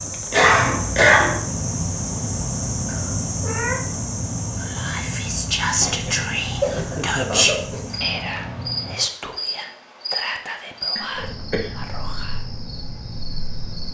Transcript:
Life is just a dream. Touch. Era, estudia, trata de probar la roja.